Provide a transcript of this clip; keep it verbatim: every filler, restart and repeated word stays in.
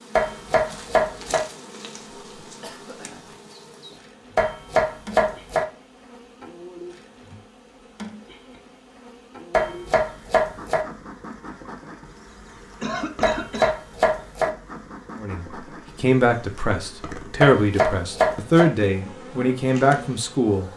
Came back depressed, terribly depressed. The third day, when he came back from school,